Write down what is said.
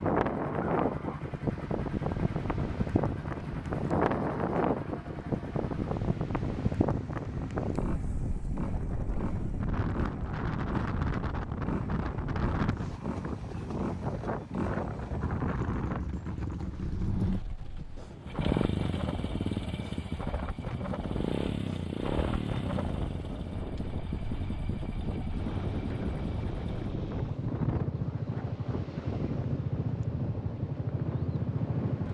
(no speech)